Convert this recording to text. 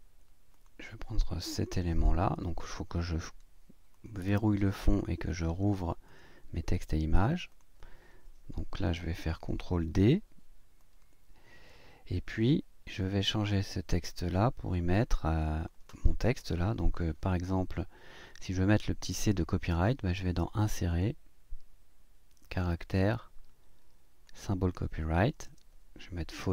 Je vais prendre cet élément là, donc il faut que je verrouille le fond et que je rouvre mes textes et images. Donc là je vais faire CTRL D et puis je vais changer ce texte là pour y mettre mon texte là. Donc par exemple si je veux mettre le petit C de copyright, je vais dans insérer, caractère, symbole copyright, je vais mettre